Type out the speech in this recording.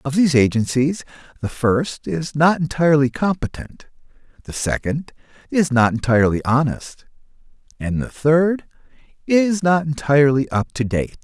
Of these agencies, the first is not entirely competent, the second is not entirely honest, and the third is not entirely up to date.